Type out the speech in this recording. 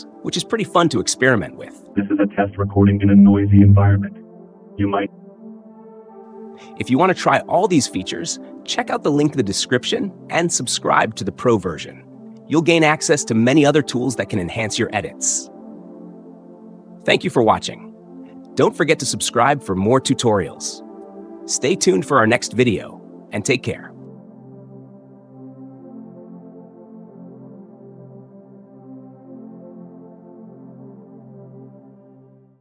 which is pretty fun to experiment with. This is a test recording in a noisy environment. If you want to try all these features, check out the link in the description and subscribe to the Pro version. You'll gain access to many other tools that can enhance your edits. Thank you for watching. Don't forget to subscribe for more tutorials. Stay tuned for our next video, and take care.